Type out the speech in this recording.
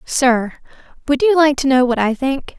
Sir, would you like to know what I think?